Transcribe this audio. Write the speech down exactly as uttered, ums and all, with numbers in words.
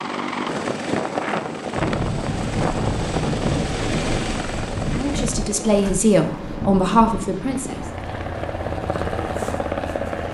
Anxious to display his zeal on behalf of the princess,